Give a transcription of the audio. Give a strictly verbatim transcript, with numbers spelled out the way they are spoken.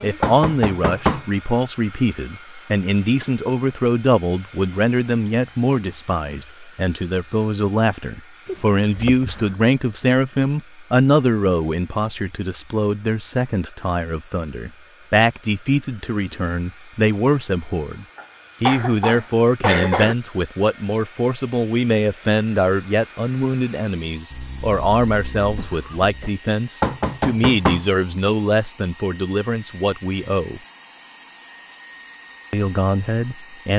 If on they rushed, repulse repeated, an indecent overthrow doubled would render them yet more despised, and to their foes a laughter. For in view stood ranked of seraphim, another row in posture to displode their second tire of thunder. Back defeated to return, they worse abhorred. He who therefore can invent with what more forcible we may offend our yet unwounded enemies, or arm ourselves with like defense, to me deserves no less than for deliverance what we owe. Godhead,